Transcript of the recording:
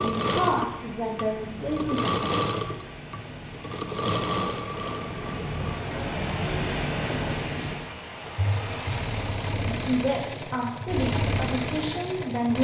Pause, because that door is sleeping. So that's our city, a position, then